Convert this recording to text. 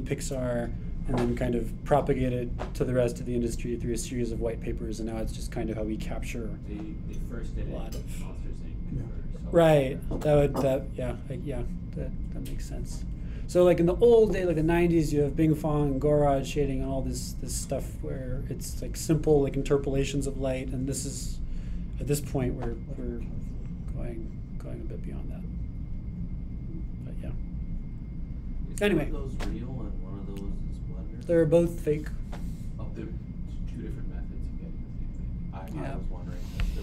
Pixar, and then kind of propagate it to the rest of the industry through a series of white papers, and now it's just kind of how we capture they first did a lot of Monsters Inc. Right. That makes sense. So like in the old day, like the 90s, you have Bing Fong and Gouraud shading and all this stuff where it's like simple like interpolations of light, and this is at this point we're going a bit beyond that. But yeah. Is anyway. One of those real and one of those is Blender? They're both fake. Oh, they're two different methods of getting the same thing. I was wondering.